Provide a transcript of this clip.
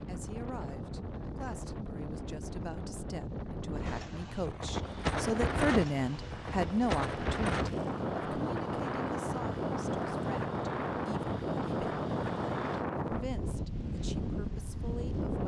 As he arrived, Glastonbury was just about to step into a hackney coach, so that Ferdinand had no opportunity of communicating the signs to his friend, even when he met her, convinced that she purposefully avoided